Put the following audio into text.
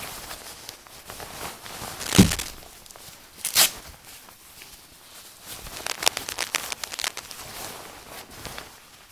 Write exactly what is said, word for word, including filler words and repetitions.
(no speech)